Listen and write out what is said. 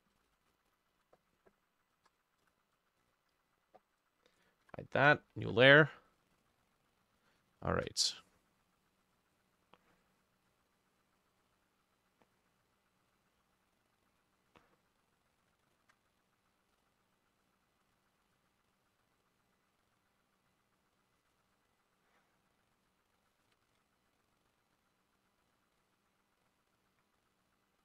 Hide that. New layer. All right.